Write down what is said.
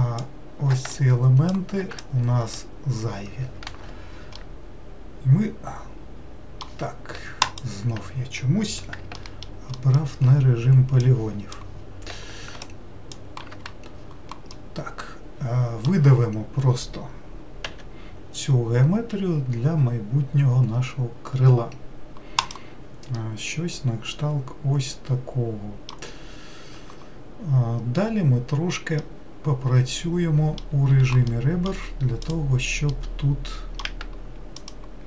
А ось ці елементи у нас зайві. І ми... Так, знов я чомусь обрав не режим полігонів. Так, видавимо просто цю геометрію для майбутнього нашого крила. Щось на кшталт ось такого. Далі ми трошки попрацюємо у режимі ребер для того, щоб тут